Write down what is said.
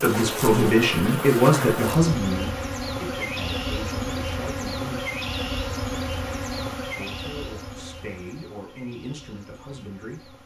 of this prohibition, it was that the husbandman spade or any instrument of husbandry